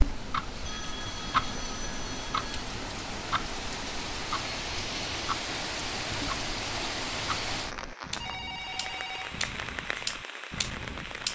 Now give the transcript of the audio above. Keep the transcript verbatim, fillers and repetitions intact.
(no speech)